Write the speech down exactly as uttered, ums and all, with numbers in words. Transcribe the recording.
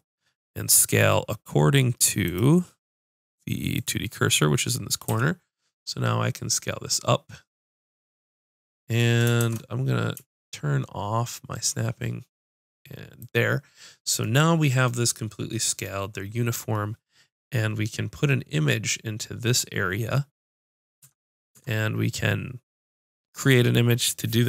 and scale according to the two D cursor, which is in this corner. So now I can scale this up. And I'm going to turn off my snapping and there. So now we have this completely scaled. They're uniform. And we can put an image into this area. And we can create an image to do that.